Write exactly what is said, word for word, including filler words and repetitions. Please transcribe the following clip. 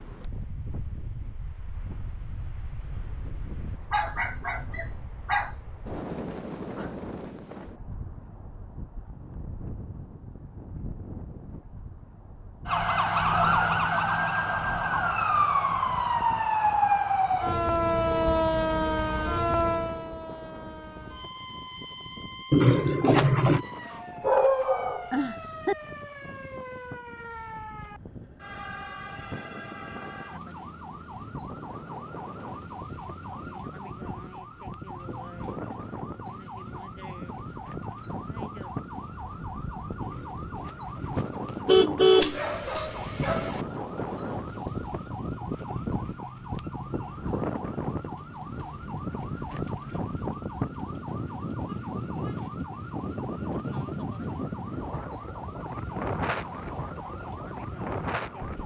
(no speech)